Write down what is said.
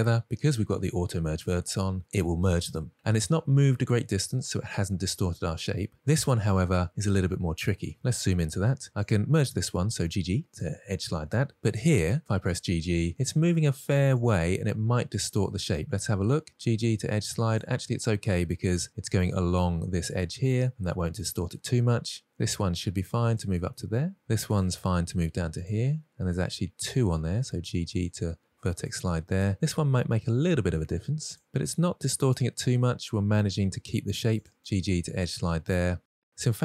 together, because we've got the auto merge verts on, it will merge them. And it's not moved a great distance, so it hasn't distorted our shape. This one, however, is a little bit more tricky. Let's zoom into that. I can merge this one, so GG, to edge slide that. But here, if I press GG, it's moving a fair way and it might distort the shape. Let's have a look. GG to edge slide. Actually, it's okay because it's going along this edge here and that won't distort it too much. This one should be fine to move up to there. This one's fine to move down to here. And there's actually 2 on there, so GG to vertex slide there. This one might make a little bit of a difference, but it's not distorting it too much. We're managing to keep the shape. GG to edge slide there. So in fact,